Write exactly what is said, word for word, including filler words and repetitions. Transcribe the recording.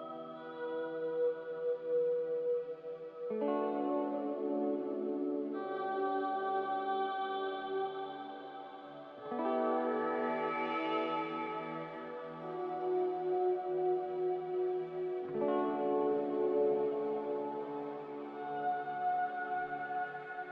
(no speech)